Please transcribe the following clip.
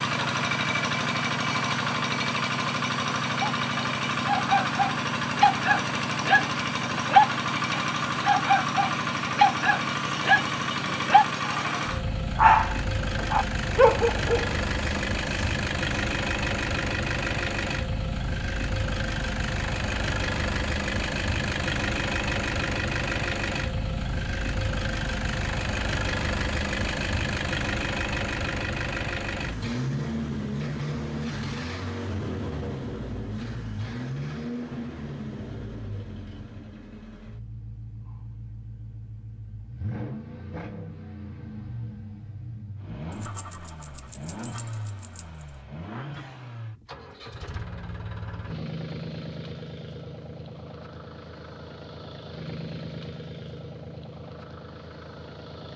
(no speech)